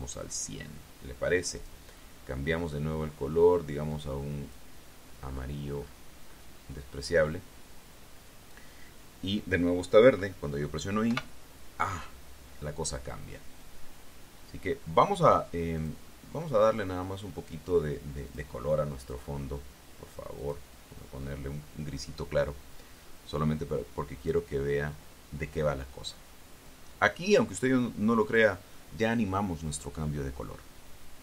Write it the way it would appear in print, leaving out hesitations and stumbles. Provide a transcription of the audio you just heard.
Vamos al 100, ¿le parece? Cambiamos de nuevo el color, digamos a un amarillo despreciable. Y de nuevo está verde. Cuando yo presiono I, la cosa cambia. Así que vamos a darle nada más un poquito de color a nuestro fondo. Por favor, voy a ponerle un grisito claro. Solamente porque quiero que vea de qué va la cosa. Aquí, aunque usted no lo crea, ya animamos nuestro cambio de color.